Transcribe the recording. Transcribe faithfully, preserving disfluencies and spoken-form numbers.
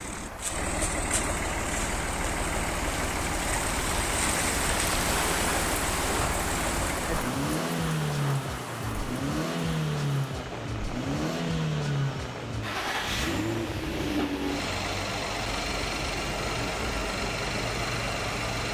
(no speech)